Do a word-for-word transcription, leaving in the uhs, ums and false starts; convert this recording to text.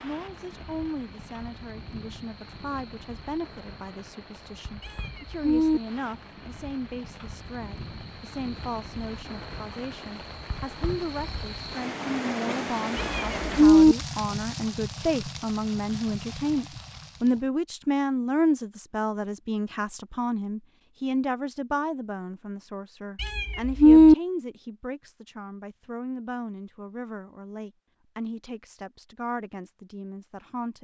Nor is it only the sanitary condition of the tribe which has benefited by this superstition. Curiously enough, the same baseless dread, the same false notion of causation, has indirectly strengthened the moral bonds of hospitality, honour, and good faith among men who entertain it. When the bewitched man learns of the spell that is being cast upon him, he endeavours to buy the bone from the sorcerer, and if he obtains it he breaks the charm by throwing the bone into a river or lake, and he takes steps to guard against the demons that haunt it.